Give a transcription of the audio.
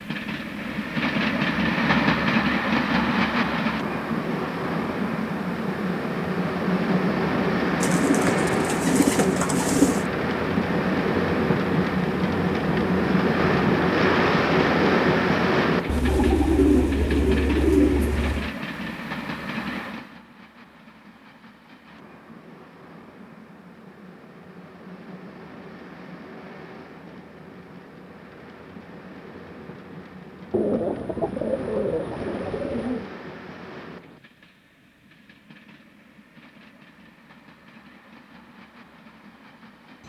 (no speech)